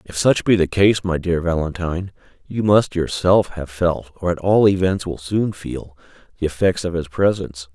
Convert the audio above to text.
If such be the case, my dear Valentine, you must yourself have felt, or at all events will soon feel, the effects of his presence.